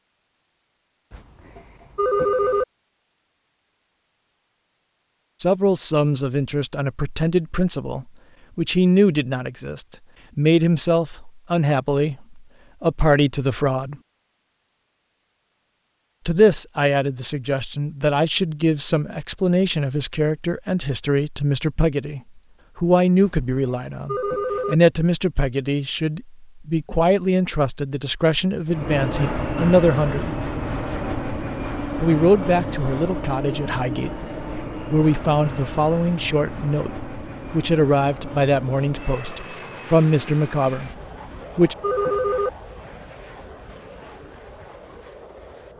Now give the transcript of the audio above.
Several sums of interest on a pretended principal, which he knew did not exist, made himself, unhappily, a party to the fraud. To this I added the suggestion that I should give some explanation of his character and history to Mr. Peggotty, who I knew could be relied on, and that to Mr. Peggotty should be quietly entrusted the discretion of advancing another 100. We rode back to her little cottage at Highgate, where we found the following short note, which had arrived by that morning's post, from Mr. Micawber, which